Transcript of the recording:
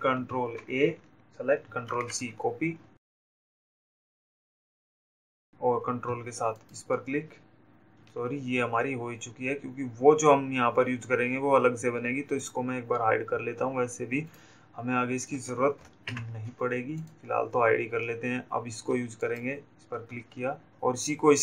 Control A, select Control C, copy और control के साथ इस पर क्लिक। सॉरी, ये हमारी हो ही चुकी है क्योंकि वो जो हम यहाँ पर यूज करेंगे वो अलग से बनेगी, तो इसको मैं एक बार हाइड कर लेता हूँ। वैसे भी हमें आगे इसकी ज़रूरत नहीं पड़ेगी, फिलहाल तो हाइड ही कर लेते हैं। अब इसको यूज करेंगे, इस पर क्लिक किया और इसी को